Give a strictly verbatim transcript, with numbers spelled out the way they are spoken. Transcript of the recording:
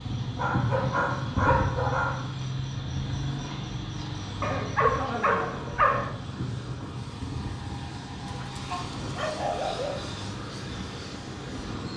(no speech)